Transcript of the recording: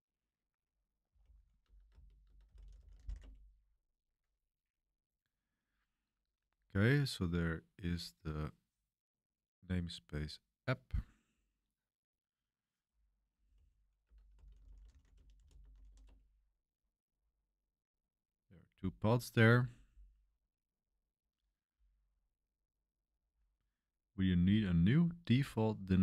Okay, so there is the namespace app. There are 2 pods there. We need a new default